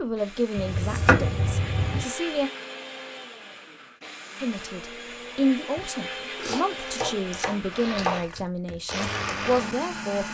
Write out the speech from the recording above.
will have given me exact dates. Cecilia permitted in the autumn. The month to choose in beginning her examination was therefore